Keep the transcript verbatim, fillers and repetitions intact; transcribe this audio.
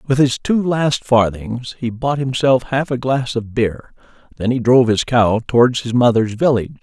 With his two last farthings he bought himself half a glass of beer. Then he drove his cow towards his mother's village.